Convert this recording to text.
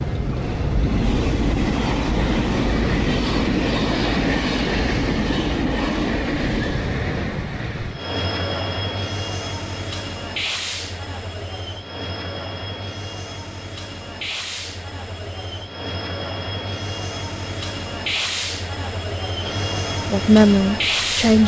of memory, changing